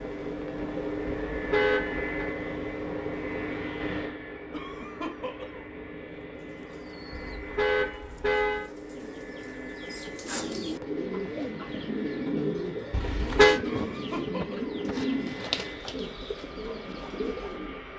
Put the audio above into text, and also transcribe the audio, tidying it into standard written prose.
(no speech)